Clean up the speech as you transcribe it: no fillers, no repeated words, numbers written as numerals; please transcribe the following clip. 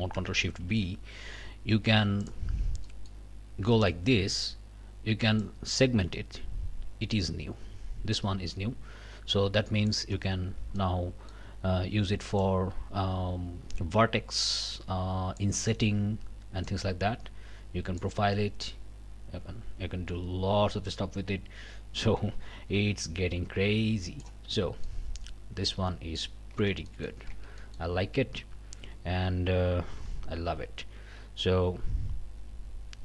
Control Shift B, you can go like this. You can segment it. It is new. This one is new, so that means you can now use it for vertex insetting and things like that. You can profile it. You can do lots of stuff with it, so it's getting crazy. So this one is pretty good. I like it, and I love it. So